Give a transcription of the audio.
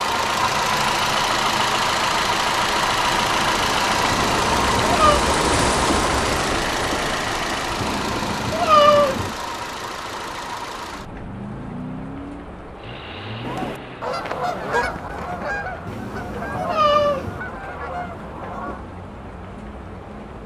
(no speech)